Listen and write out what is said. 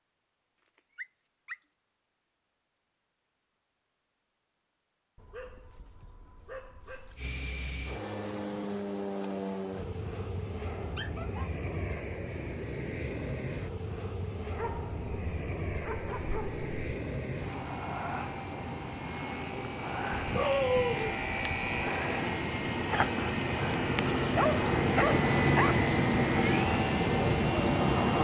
(no speech)